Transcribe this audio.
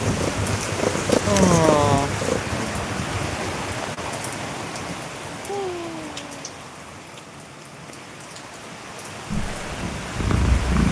(no speech)